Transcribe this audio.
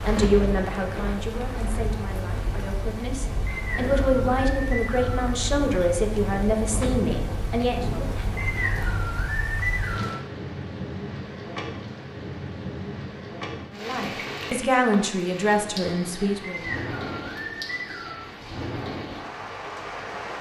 And do you remember how kind you were and saved my life by your goodness? And what were riding upon a great man's shoulder as if you had never seen me, and yet... His gallantry addressed her in sweet words.